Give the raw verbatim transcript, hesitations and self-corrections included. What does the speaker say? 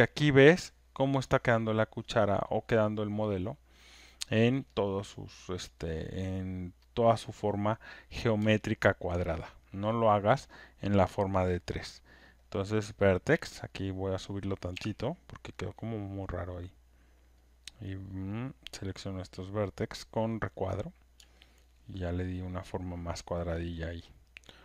Aquí ves cómo está quedando la cuchara o quedando el modelo en todos sus, este, en toda su forma geométrica cuadrada. No lo hagas en la forma de tres. Entonces vertex, aquí voy a subirlo tantito porque quedó como muy raro ahí. Y mmm, selecciono estos vertex con recuadro y ya le di una forma más cuadradilla ahí.